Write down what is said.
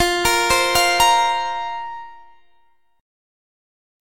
(no speech)